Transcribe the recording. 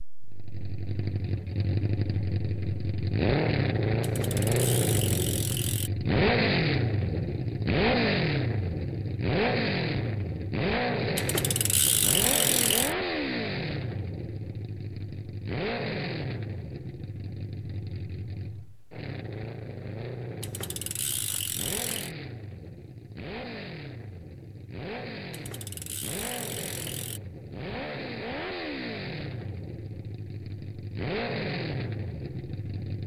(no speech)